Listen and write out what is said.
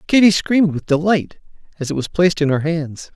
Katie screamed with delight as it was placed in her hands.